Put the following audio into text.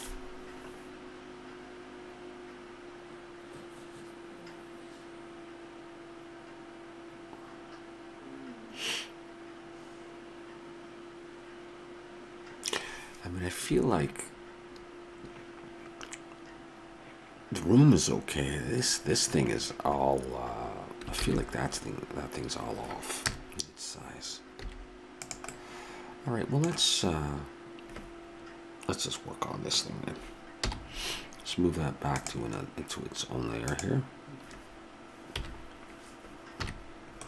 I mean, I feel like the room is okay. This thing is all. I feel like that thing's all off in its size. All right. Well, let's just work on this thing then. Let's move that back to into its own layer here.